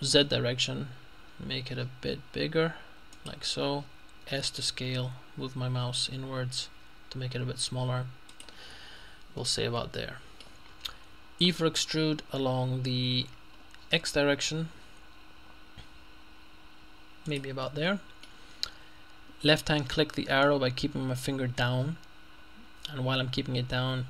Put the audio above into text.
Z direction, make it a bit bigger, like so. S to scale, move my mouse inwards to make it a bit smaller. We'll say about there. E for extrude along the X direction, maybe about there. Left hand click the arrow by keeping my finger down, and while I'm keeping it down,